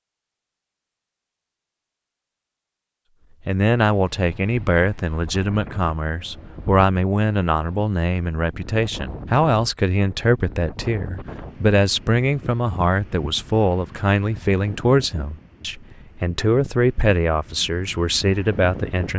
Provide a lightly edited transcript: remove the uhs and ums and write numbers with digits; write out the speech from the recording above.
And then I will take any berth in legitimate commerce, where I may win an honorable name and reputation. How else could he interpret that tear but as springing from a heart that was full of kindly feeling towards him? And 2 or 3 petty officers were seated about the entrance